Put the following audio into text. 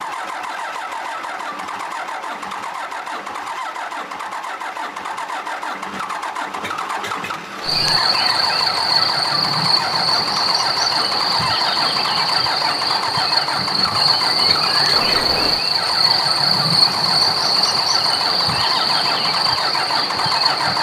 (no speech)